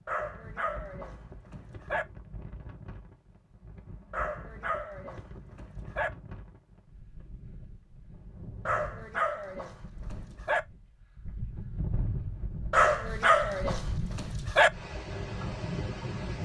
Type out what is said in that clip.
(no speech)